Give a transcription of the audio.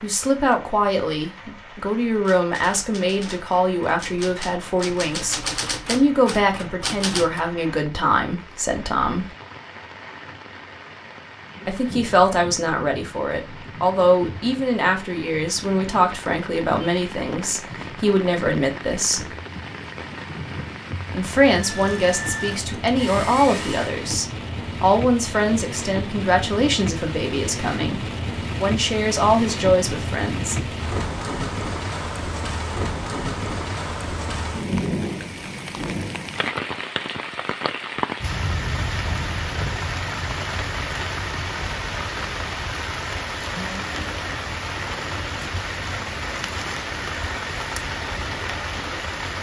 You slip out quietly, go to your room, ask a maid to call you after you have had 40 winks. Then you go back and pretend you are having a good time, said Tom. I think he felt I was not ready for it. Although, even in after years, when we talked frankly about many things, he would never admit this. In France, one guest speaks to any or all of the others. All one's friends extend congratulations if a baby is coming. One shares all his joys with friends.